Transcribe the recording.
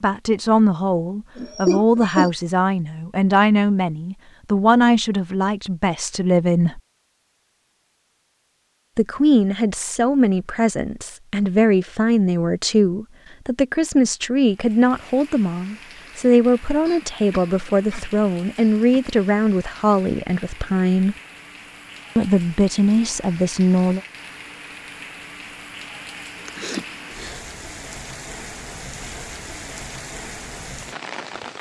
But it's on the whole, of all the houses I know, and I know many, the one I should have liked best to live in." The Queen had so many presents, and very fine they were too, that the Christmas tree could not hold them all, so they were put on a table before the throne and wreathed around with holly and with pine. But the bitterness of this knowledge.